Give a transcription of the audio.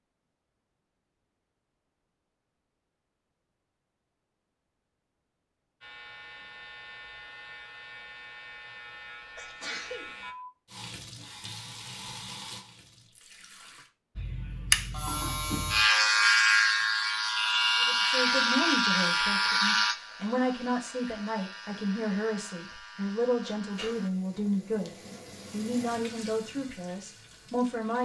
Say good morning to her, poor kitten. And when I cannot sleep at night, I can hear her asleep. Her little gentle breathing will do me good. We need not even go through Paris. Montfermeil